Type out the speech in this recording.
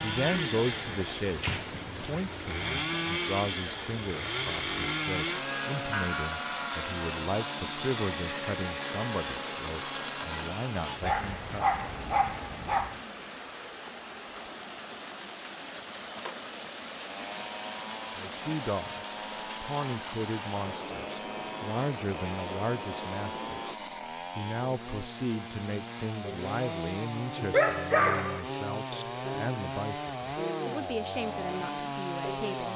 He then goes to the shade, points to it, and draws his finger across his throat, intimating that he would like the privilege of cutting somebody's throat, and why not let him cut? The two dogs, tawny-coated monsters, larger than the largest masters, who now proceed to make things lively and interesting around themselves and the bicycle. It would be a shame for them not to see you at a table.